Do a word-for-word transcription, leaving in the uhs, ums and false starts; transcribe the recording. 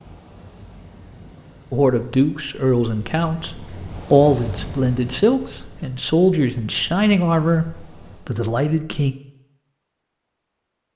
A horde of dukes, earls, and counts, all in splendid silks, and soldiers in shining armor, the delighted king